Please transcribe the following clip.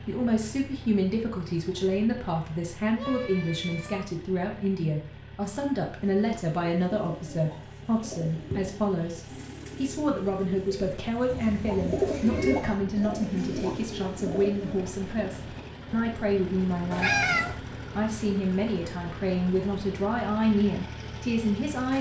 The almost superhuman difficulties which lay in the path of this handful of Englishmen scattered throughout India are summed up in a letter by another officer, Hodson, as follows. He swore that Robin Hood was both coward and villain, not to have come into Nottingham to take his chance of winning the horse and purse. And I pray with you, my lad. I've seen him many a time praying with not a dry eye near, tears in his eyes